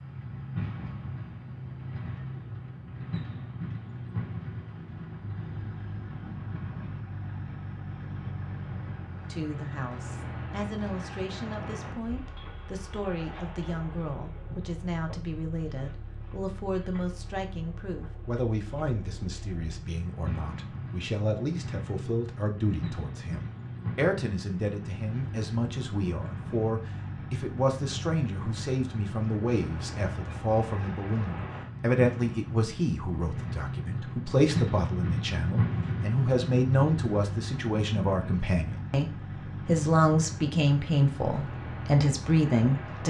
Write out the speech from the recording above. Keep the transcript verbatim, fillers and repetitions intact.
To the house. As an illustration of this point, the story of the young girl, which is now to be related, will afford the most striking proof. Whether we find this mysterious being or not, we shall at least have fulfilled our duty towards him. Ayrton is indebted to him as much as we are, for if it was the stranger who saved me from the waves after the fall from the balloon, evidently it was he who wrote the document, who placed the bottle in the channel, and who has made known to us the situation of our companion. His lungs became painful, and his breathing